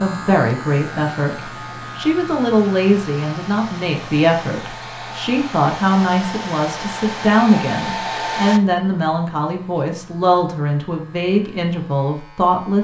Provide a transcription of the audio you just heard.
a very great effort. She was a little lazy and did not make the effort. She thought how nice it was to sit down again, and then the melancholy voice lulled her into a vague interval of thoughtless